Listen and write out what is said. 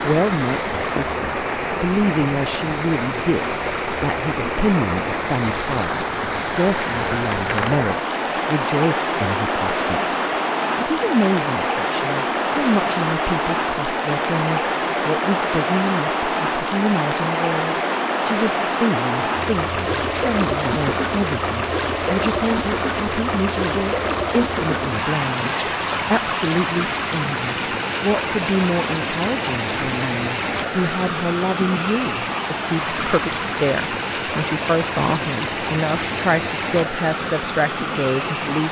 Well met, sister, believing as she really did that his opinion of Fanny Price was scarcely beyond her merits, rejoice in her prospects. "It is amazing," said she, "how much young people cost their things, what with bringing them up and putting them out in the world." She was feeling, thinking, trembling about everything, agitated, happy, miserable, infinitely obliged, absolutely angry. What could be more encouraging to a man who had her love in view? The steep, perfect stare when she first saw him, and now she tried to still pass his abstracted gaze and to believe